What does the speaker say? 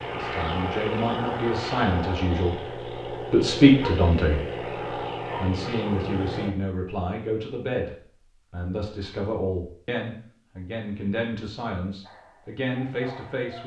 This time Jane might not be as silent as usual, but speak to Dante, and seeing that he received no reply, go to the bed, and thus discover all. Again condemned to silence, again face to face